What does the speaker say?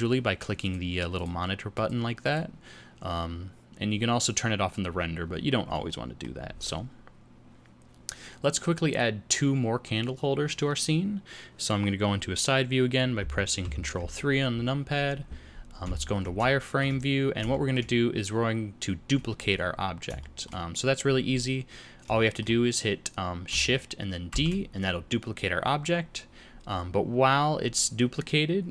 visually by clicking the little monitor button like that. And you can also turn it off in the render, but you don't always want to do that. So let's quickly add 2 more candle holders to our scene. So I'm going to go into a side view again by pressing Control-3 on the numpad. Let's go into wireframe view, and what we're going to do is we're going to duplicate our object. So that's really easy. All we have to do is hit Shift and then D, and that'll duplicate our object. But while it's duplicated,